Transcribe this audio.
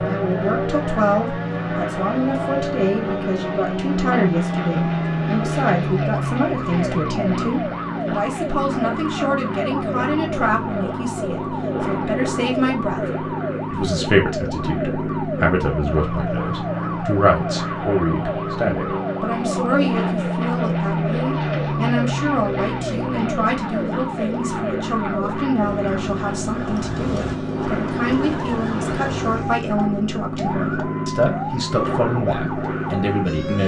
We'll work till 12. That's long enough for today because you got too tired yesterday. And besides, we've got some other things to attend to. But I suppose nothing short of getting caught in a trap will make you see it. So I'd better save my breath. It was his favorite attitude. Habit of his rough like theirs. To write or read standing. But I'm sorry if you feel it that way. And I'm sure I'll write to you and try to do little things for the children often now that I shall have something to do with. But a kindly feeling was cut short by Ellen interrupting her. He stopped falling back, and everybody